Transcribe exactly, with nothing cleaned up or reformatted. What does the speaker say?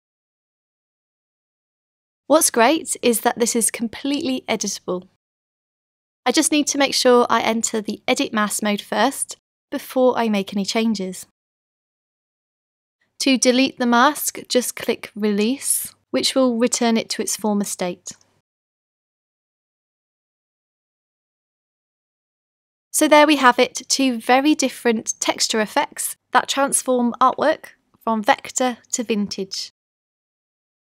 What's great is that this is completely editable. I just need to make sure I enter the Edit Mask mode first before I make any changes. To delete the mask, just click Release, which will return it to its former state. So there we have it, two very different texture effects that transform artwork from vector to vintage.